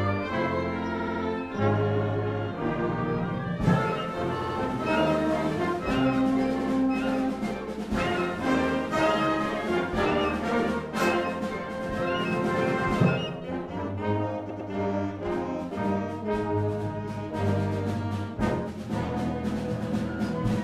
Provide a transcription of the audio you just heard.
(no speech)